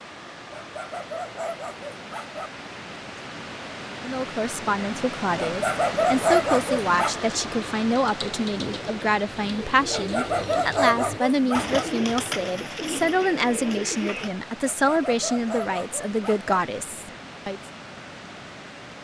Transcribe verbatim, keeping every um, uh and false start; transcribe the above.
No correspondence with Claudius, and so closely watched that she could find no opportunity of gratifying passion, at last, by the means of a female slave, settled an assignation with him at the celebration of the rites of the good goddess.